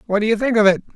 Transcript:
What do you think of it?